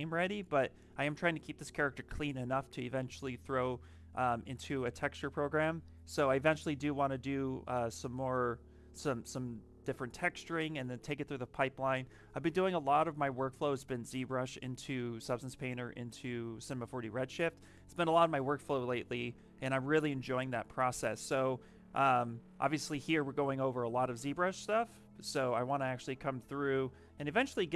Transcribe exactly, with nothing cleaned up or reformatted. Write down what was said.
ready, but I am trying to keep this character clean enough to eventually throw um, into a texture program. So I eventually do want to do uh, some more, some some different texturing and then take it through the pipeline. I've been doing a lot of my workflow has been ZBrush into Substance Painter into Cinema four D Redshift. It's been a lot of my workflow lately, and I'm really enjoying that process. So um, obviously here we're going over a lot of ZBrush stuff, so I want to actually come through and eventually get